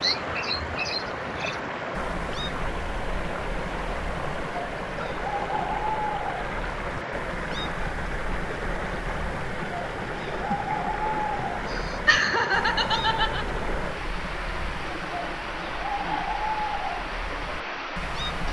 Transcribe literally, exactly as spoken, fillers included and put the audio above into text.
(no speech)